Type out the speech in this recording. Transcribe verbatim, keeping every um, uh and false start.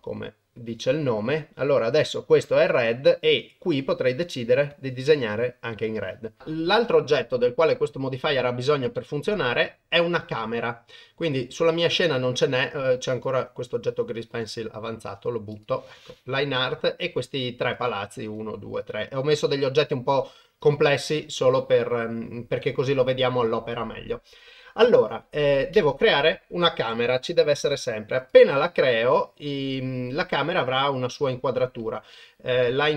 come dice il nome. Allora adesso questo è red e qui potrei decidere di disegnare anche in red. L'altro oggetto del quale questo modifier ha bisogno per funzionare è una camera. Quindi sulla mia scena non ce n'è, eh, c'è ancora questo oggetto grease pencil avanzato, lo butto, ecco, line art e questi tre palazzi, uno, due, tre. Ho messo degli oggetti un po' complessi solo per, perché così lo vediamo all'opera meglio. Allora, eh, devo creare una camera, ci deve essere sempre. Appena la creo, i, la camera avrà una sua inquadratura. Eh, la